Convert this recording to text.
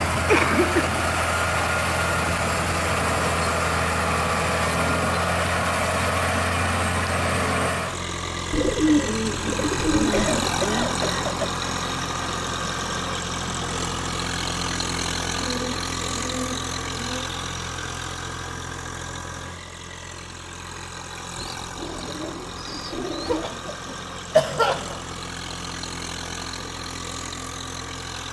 (no speech)